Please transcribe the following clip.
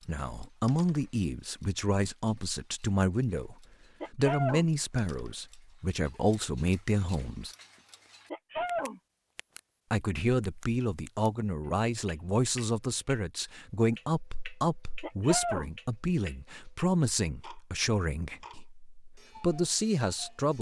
Now, among the eaves which rise opposite to my window, there are many sparrows which have also made their homes. I could hear the peal of the organ arise like voices of the spirits, going up, up, whispering, appealing, promising, assuring. But the sea has trouble.